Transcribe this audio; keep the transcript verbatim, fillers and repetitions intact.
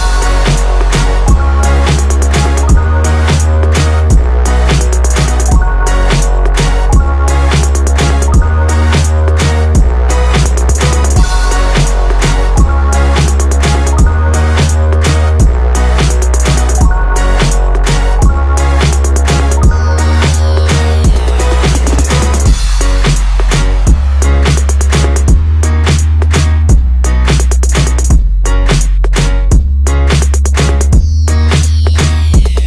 (no speech)